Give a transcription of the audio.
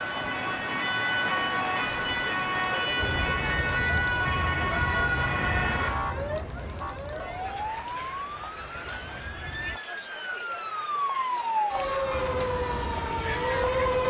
(no speech)